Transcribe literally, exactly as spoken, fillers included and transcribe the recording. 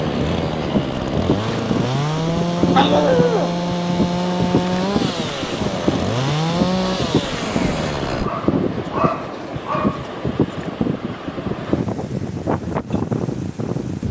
(no speech)